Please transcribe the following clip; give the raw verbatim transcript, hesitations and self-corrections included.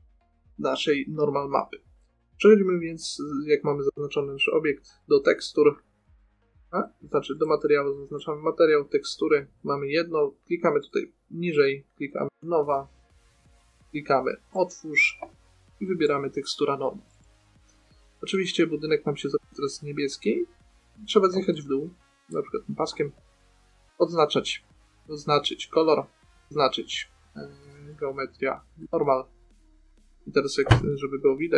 naszej normal mapy. Przechodzimy więc, jak mamy zaznaczony nasz obiekt, do tekstur, a, znaczy do materiału, zaznaczamy materiał, tekstury, mamy jedno, klikamy tutaj niżej, klikamy nowa, klikamy otwórz i wybieramy tekstura nowa. Oczywiście budynek nam się zrobi teraz niebieski, trzeba zjechać w dół, na przykład tym paskiem, odznaczać, oznaczyć kolor, oznaczyć e, geometria normal. I teraz, jak, żeby było widać,